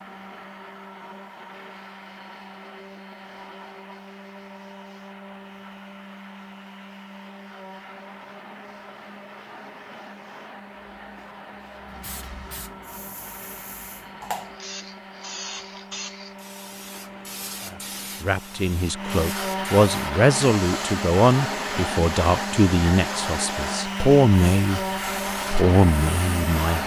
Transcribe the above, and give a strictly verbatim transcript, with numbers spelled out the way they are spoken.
Wrapped in his cloak, was resolute to go on before dark to the next hospice. Poor May, poor May, my